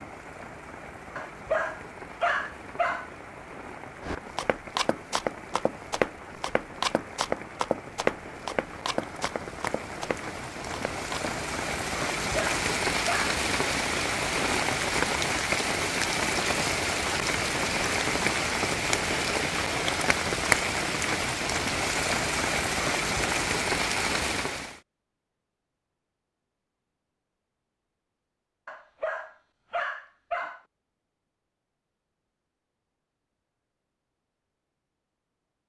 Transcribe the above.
(no speech)